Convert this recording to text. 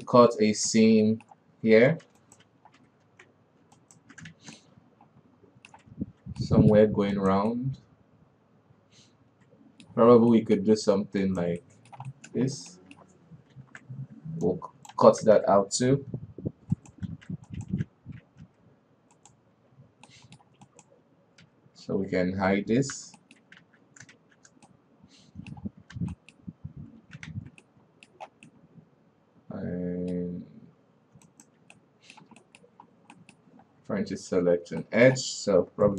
cut a seam here, somewhere going around. Probably we could do something like this. We'll cut that out too. So we can hide this. And trying to select an edge, so probably